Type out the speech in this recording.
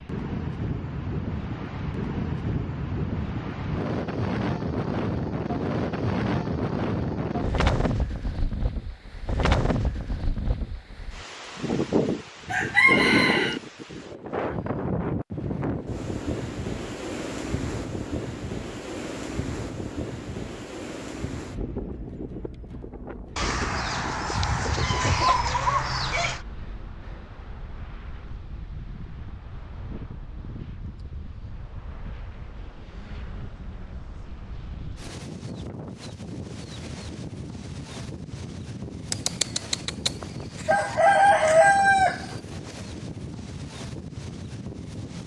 (no speech)